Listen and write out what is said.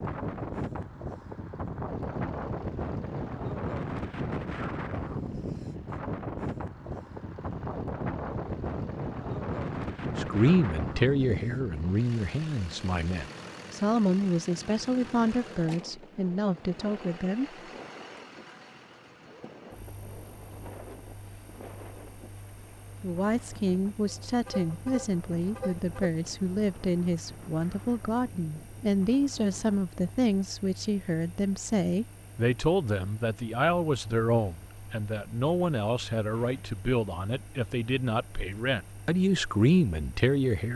Scream and tear your hair and wring your hands, my men. Solomon was especially fond of birds and loved to talk with them. The wise king was chatting pleasantly with the birds who lived in his wonderful garden, and these are some of the things which he heard them say. They told them that the isle was their own, and that no one else had a right to build on it if they did not pay rent. Why do you scream and tear your hair?